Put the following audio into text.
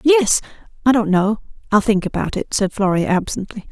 "Yes, I don't know. I'll think about it," said Florrie absently.